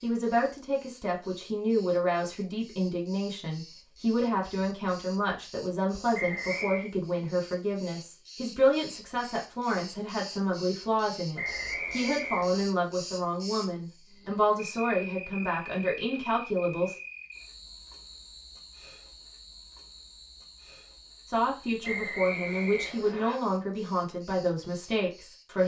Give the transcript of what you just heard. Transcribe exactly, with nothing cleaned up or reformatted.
He was about to take a step which he knew would arouse her deep indignation. He would have to encounter much that was unpleasant before he could win her forgiveness. His brilliant success at Florence had had some ugly flaws in it. He had fallen in love with the wrong woman, and Baldassarre had come back under incalculable saw a future before him in which he would no longer be haunted by those mistakes. For